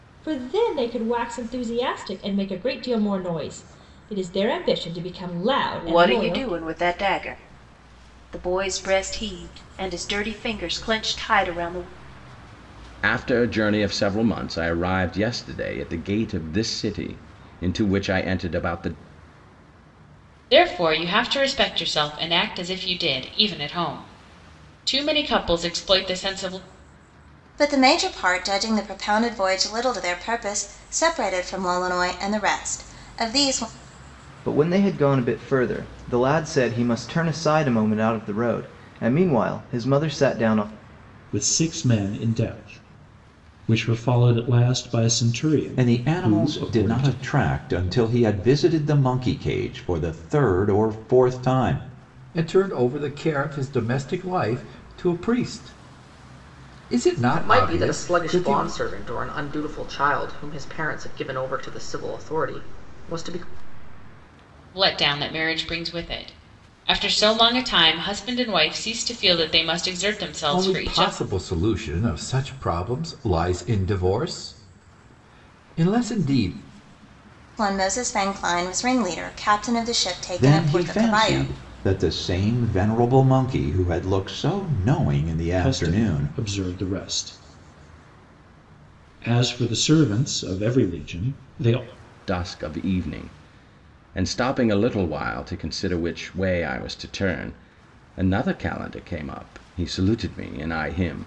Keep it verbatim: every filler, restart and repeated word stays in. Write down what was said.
for then they could wax enthusiastic and make a great deal more noise. It is their ambition to become loud and What loyal. Are you doing with that dagger? The boy's breast heaved, and his dirty fingers clenched tight around the... After a journey of several months, I arrived yesterday at the gate of this city, into which I entered about the... Therefore, you have to respect yourself and act as if you did, even at home. Too many couples exploit the sense of... But the major part, judging the propounded voyage little to their purpose, separated from Lolonois and the rest. Of these... But when they had gone a bit further, the lad said he must turn aside a moment out of the road, and meanwhile his mother sat down on... with six men in depth, which were followed at last by a centurion. And the animals who, did not attract until he had visited the monkey cage for the third or fourth time, and turned over the care of his domestic life to a priest. Is it not It might be that a sluggish bondservant or an undutiful child whom his parents have given over to the civil authority was to be... let down that marriage brings with it. After so long a time, husband and wife cease to feel that they must exert themselves Only for each other. The possible solution of such problems lies in divorce. Unless indeed... One Moses Van Klein was ringleader, captain of the ship taken at Puerto Caballo. That the same venerable monkey who had looked so knowing in the afternoon observed the rest. As for the servants of every legion, they all... dusk of evening, and stopping a little while to consider which way I was to turn, another calender came up. He saluted me, and I him.